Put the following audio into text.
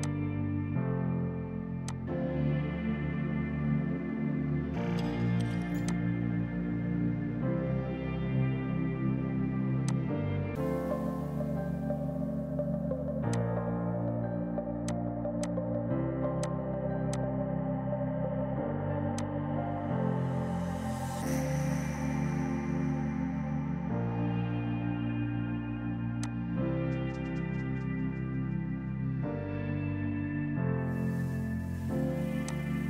(no speech)